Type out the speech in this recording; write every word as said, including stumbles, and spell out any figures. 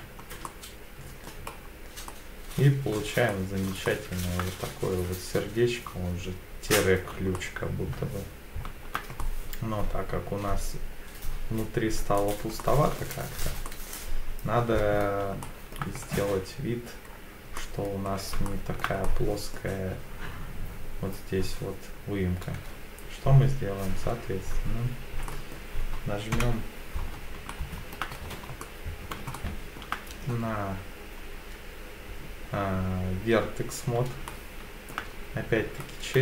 И получаем замечательное вот такое вот сердечко, он же тире-ключ как будто бы. Но так как у нас внутри стало пустовато как-то, надо сделать вид, что у нас не такая плоская вот здесь вот выемка. Что мы сделаем? Соответственно, нажмем на Vertex Mode, опять-таки